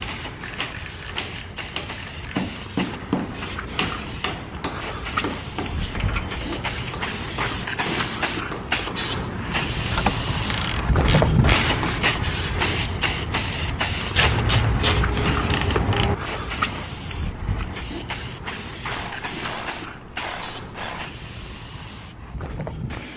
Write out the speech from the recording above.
(no speech)